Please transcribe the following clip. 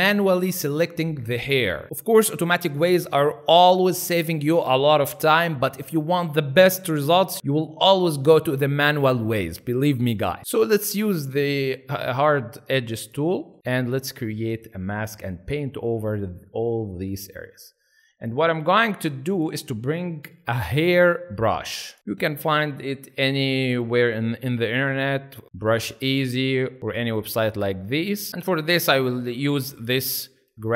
manually selecting the hair. Of course, automatic ways are always saving you a lot of time, but if you want the best results, you will always go to the manual ways, believe me guys. So let's use the hard edges tool and let's create a mask and paint over all these areas. And what I'm going to do is to bring a hair brush. You can find it anywhere in the internet, Brush Easy or any website like this. And for this, I will use this